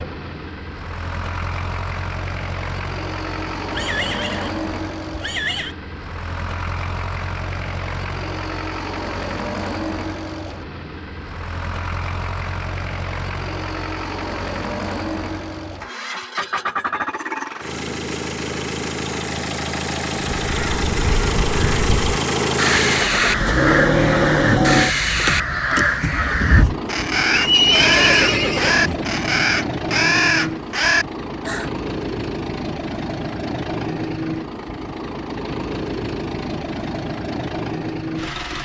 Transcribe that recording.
(no speech)